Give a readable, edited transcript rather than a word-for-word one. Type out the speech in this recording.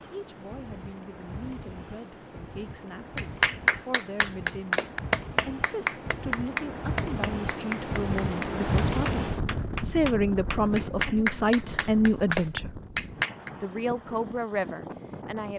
Each boy had been given meat and bread, some cakes and apples for their midday meal. And Chris stood looking up and down the street for a moment before starting, savoring the promise of new sights and new adventure. The real Cobra River, and I had